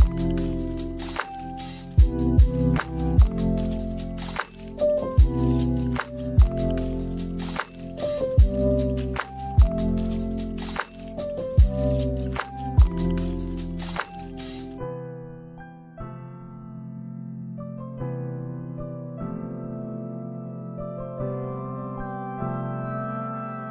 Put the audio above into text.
(no speech)